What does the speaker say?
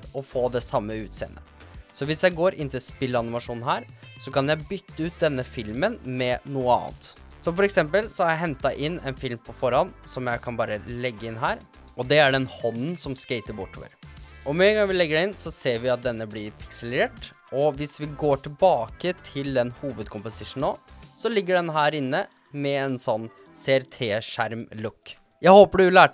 å få det samme utseendet. Så hvis jeg går inn til spillanimasjon her, så kan jeg bytte ut denne filmen med noe annet. Så for eksempel så har jeg hentet inn en film på forhånd, som jeg kan bare legge inn her. Og det er den hånden som skater bortover. Og med en gang vi legger det inn, så ser vi at denne blir pixelert. Og hvis vi går tilbake til den hovedkomposisjonen nå, så ligger den her inne med en sånn CRT-skjerm-look. Jeg håper du lærte